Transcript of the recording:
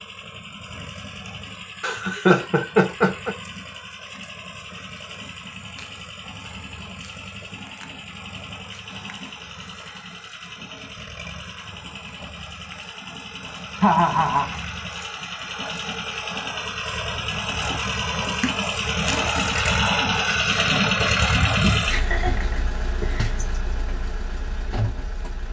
Ha ha ha ha.